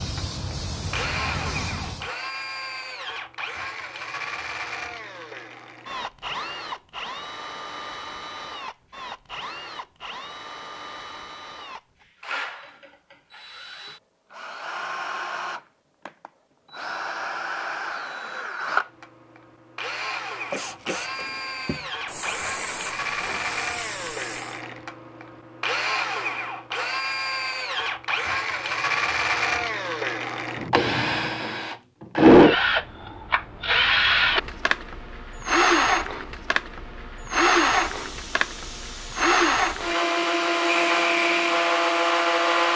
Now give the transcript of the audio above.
(no speech)